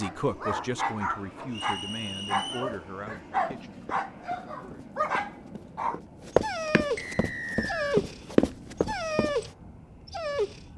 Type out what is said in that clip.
The cook was just going to refuse her demand and order her out of the kitchen.